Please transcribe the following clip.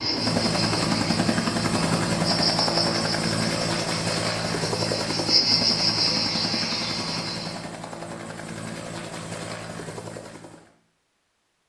(no speech)